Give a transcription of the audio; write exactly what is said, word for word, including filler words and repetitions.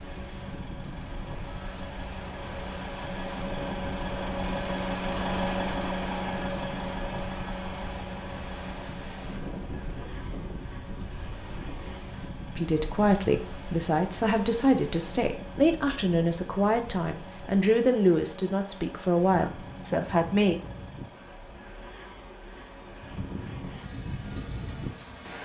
He did quietly. Besides, I have decided to stay. Late afternoon is a quiet time, and Ruth and Louis did not speak for a while. Self had made.